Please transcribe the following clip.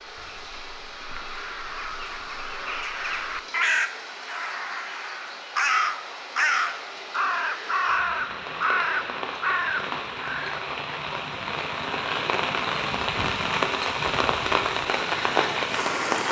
(no speech)